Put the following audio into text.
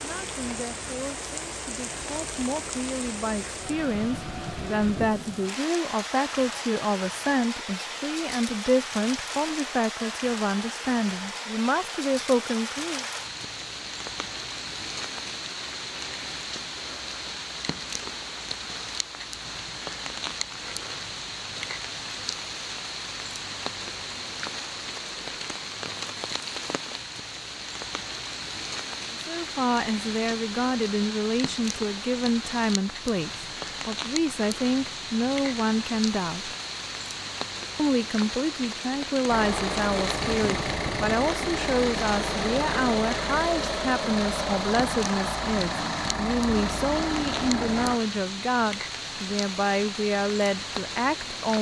Nothing therefore seems to be taught more clearly by experience than that the will or faculty of assent is free and different from the faculty of understanding. We must therefore conclude far as they are regarded in relation to a given time and place. Of this, I think, no one can doubt. Only completely tranquilizes our spirit, but also shows us where our highest happiness or blessedness is, namely solely in the knowledge of God, whereby we are led to act on